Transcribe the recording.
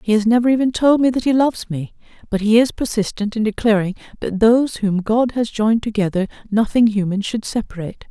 He has never even told me that he loves me, but he is persistent in declaring that those whom God has joined together nothing human should separate.